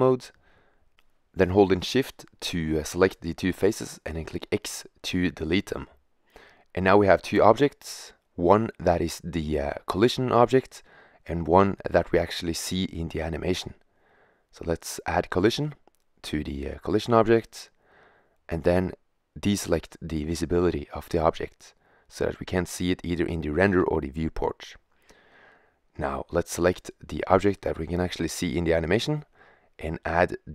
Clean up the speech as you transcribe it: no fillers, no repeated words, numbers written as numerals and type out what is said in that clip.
mode, then hold in Shift to select the two faces and then click X to delete them. And now we have two objects, one that is the collision object and one that we actually see in the animation. So let's add collision to the collision object and then deselect the visibility of the object so that we can't see it either in the render or the viewport. Now let's select the object that we can actually see in the animation and add